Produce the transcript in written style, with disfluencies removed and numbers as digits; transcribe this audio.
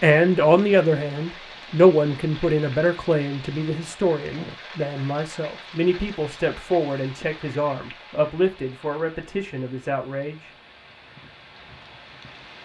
And, on the other hand, no one can put in a better claim to be the historian than myself. Many people stepped forward and checked his arm, uplifted for a repetition of this outrage.